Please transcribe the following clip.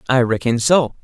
I reckon so.